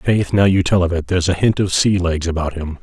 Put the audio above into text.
Faith, now you tell of it, there's a hint of sea legs about him.